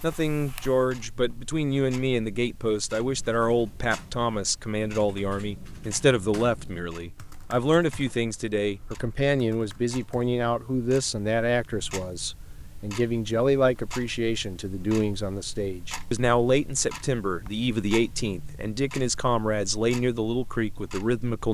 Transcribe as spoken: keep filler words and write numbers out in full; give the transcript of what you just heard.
Nothing, George, but between you and me and the gatepost, I wish that our old Pap Thomas commanded all the army, instead of the left merely. I've learned a few things today. Her companion was busy pointing out who this and that actress was, and giving jelly-like appreciation to the doings on the stage. It was now late in September, the eve of the eighteenth, and Dick and his comrades lay near the little creek with the rhythmical